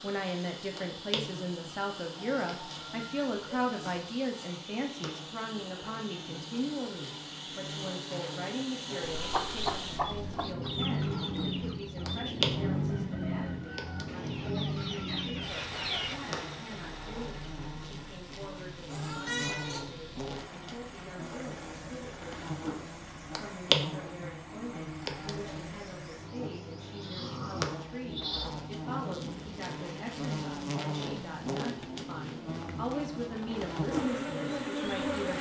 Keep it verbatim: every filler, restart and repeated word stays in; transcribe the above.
When I am at different places in the south of Europe, I feel a crowd of ideas and fancies thronging upon me continually. But to unfold writing materials, take up a full field pen, and put these impressions down systematically, always with a mean of listening skills, which might give a